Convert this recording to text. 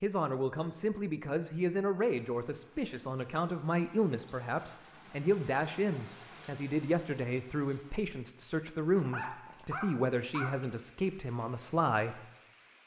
His honor will come simply because he is in a rage or suspicious on account of my illness, perhaps, and he'll dash in, as he did yesterday, through impatience to search the rooms, to see whether she hasn't escaped him on the sly.